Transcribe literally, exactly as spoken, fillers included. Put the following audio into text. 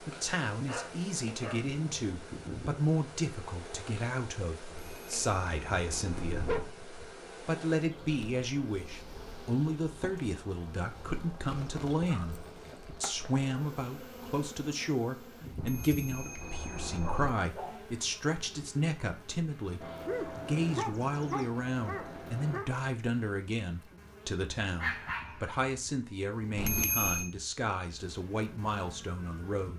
The town is easy to get into, but more difficult to get out of, sighed Hyacinthia. But let it be as you wish. Only the thirtieth little duck couldn't come to the land. It swam about close to the shore, and giving out a piercing cry, it stretched its neck up timidly, gazed wildly around, and then dived under again to the town. But Hyacinthia remained behind, disguised as a white milestone on the road.